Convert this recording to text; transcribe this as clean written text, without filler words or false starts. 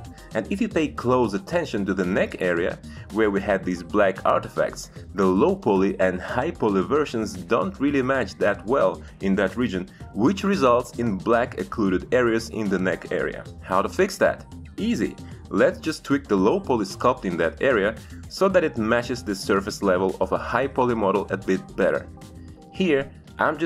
And if you pay close attention to the neck area, where we had these black artifacts, the low poly and high poly versions don't really match that well in that region, which results in black occluded areas in the neck area. How to fix that? Easy! Let's just tweak the low poly sculpt in that area so that it matches the surface level of a high poly model a bit better. Here, I'm